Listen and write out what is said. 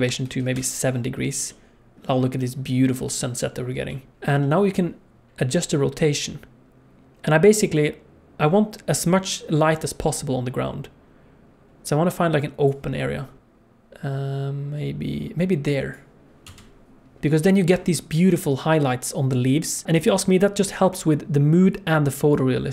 to maybe 7 degrees. Now look at this beautiful sunset that we're getting. And now you can adjust the rotation. And I want as much light as possible on the ground. So I want to find like an open area. Maybe there. Because then you get these beautiful highlights on the leaves. And if you ask me, that just helps with the mood and the photorealism.